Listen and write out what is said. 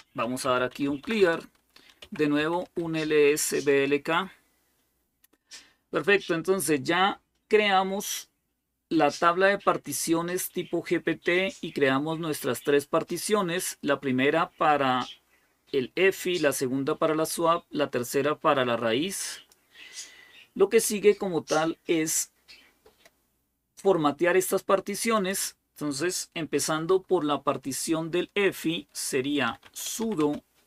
Vamos a dar aquí un clear. De nuevo un LSBLK. Perfecto, entonces ya creamos la tabla de particiones tipo GPT y creamos nuestras 3 particiones. La primera para el EFI, la segunda para la swap, la tercera para la raíz. Lo que sigue como tal es formatear estas particiones. Entonces, empezando por la partición del EFI, sería sudo